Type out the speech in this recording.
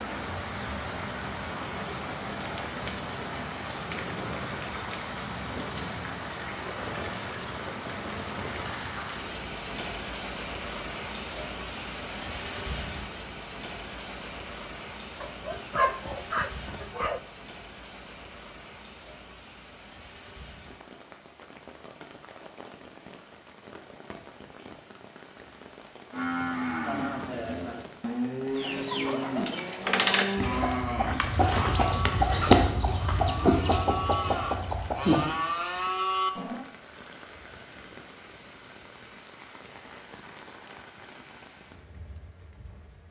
(no speech)